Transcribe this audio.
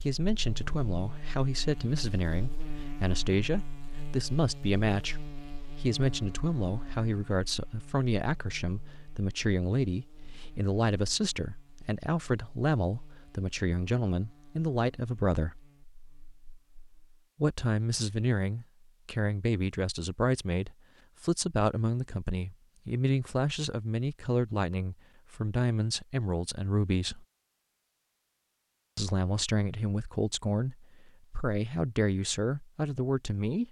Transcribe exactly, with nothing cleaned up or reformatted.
He has mentioned to Twemlow how he said to Missus Veneering, "Anastasia, this must be a match." He has mentioned to Twemlow how he regards Sophronia Akersham, the mature young lady, in the light of a sister, and Alfred Lammle, the mature young gentleman, in the light of a brother. What time Missus Veneering, carrying baby dressed as a bridesmaid, flits about among the company, emitting flashes of many-colored lightning from diamonds, emeralds, and rubies. Missus Lammle staring at him with cold scorn. "Pray, how dare you, sir, utter the word to me?